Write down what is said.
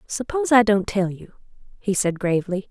"Suppose I don't tell you," he said gravely.